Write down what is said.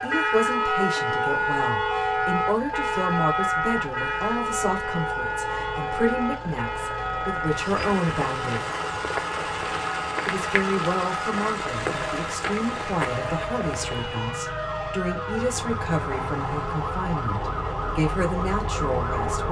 Edith was impatient to get well, in order to fill Margaret's bedroom with all the soft comforts and pretty knickknacks with which her own abounded. It was very well for Margaret that the extreme quiet of the Harley Street house during Edith's recovery from her confinement gave her the natural rest